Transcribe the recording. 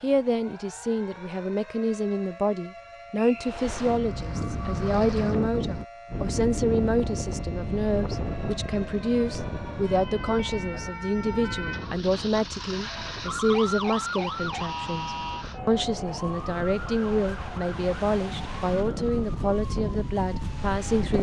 Here then it is seen that we have a mechanism in the body known to physiologists as the ideomotor or sensory motor system of nerves, which can produce, without the consciousness of the individual and automatically, a series of muscular contractions. Consciousness and the directing will may be abolished by altering the quality of the blood passing through